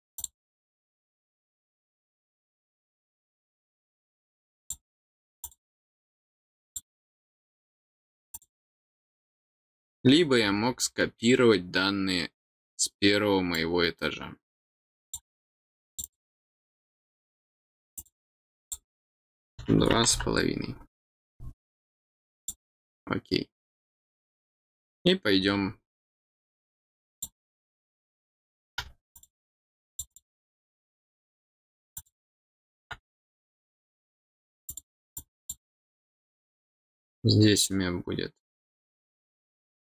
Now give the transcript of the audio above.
Либо я мог скопировать данные с первого моего этажа. Два с половиной. Окей. И пойдем. Здесь у меня будет